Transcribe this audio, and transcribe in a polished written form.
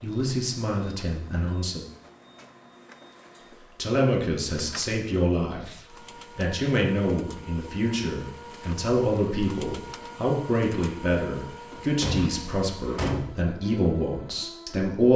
Ulysses smiled at him and answered, Telemachus has saved your life, that you may know in the future and tell other people how greatly better good deeds prosper than evil ones. Them all